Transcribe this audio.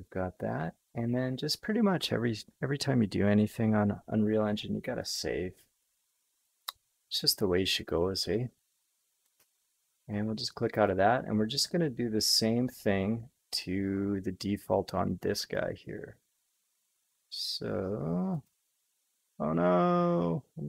Got that. And then just pretty much every time you do anything on Unreal Engine, you gotta save. It's just the way you should go, see? And we'll just click out of that, and we're just gonna do the same thing to the default on this guy here. So, oh no,